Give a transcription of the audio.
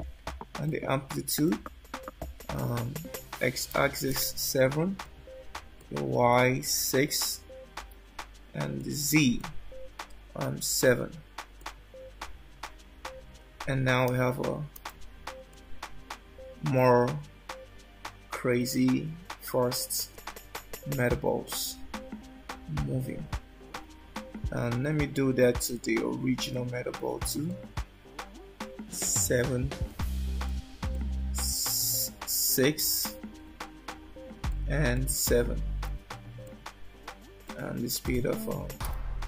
and the amplitude, x-axis 7, the y 6, and the z 7. And now we have a more crazy first metaballs moving. And let me do that to the original metaball too. 7, 6, and 7, and the speed of